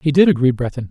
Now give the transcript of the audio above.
He did agree, Breton.